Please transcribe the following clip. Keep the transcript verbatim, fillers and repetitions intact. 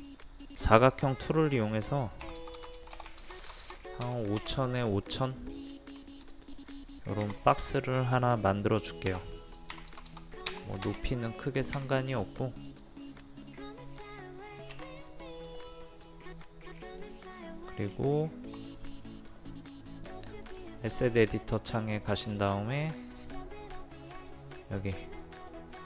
사각형 툴을 이용해서 한 오천에 오천 요런 박스를 하나 만들어 줄게요. 뭐 높이는 크게 상관이 없고 그리고 에셋 에디터 창에 가신 다음에 여기